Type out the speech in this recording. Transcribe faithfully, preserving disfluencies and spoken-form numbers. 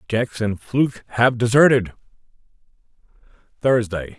Gex and Fluke have deserted. Thursday.